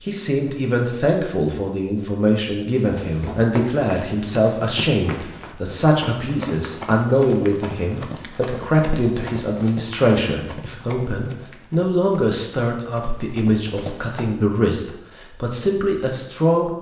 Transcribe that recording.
He seemed even thankful for the information given him and declared himself ashamed that such abuses, unknowingly to him, had crept into his administration. If open, no longer stirred up the image of cutting the wrist, but simply a strong